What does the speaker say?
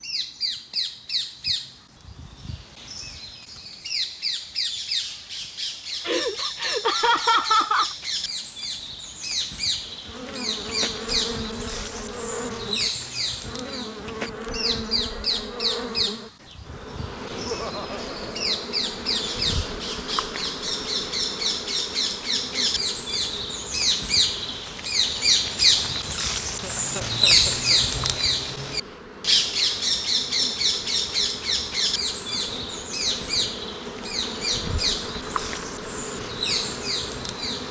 (no speech)